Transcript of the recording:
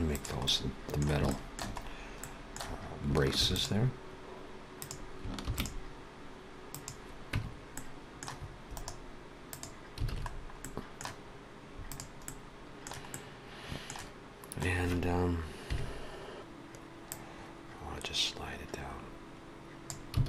Make those the metal braces there. And I'll just slide it down.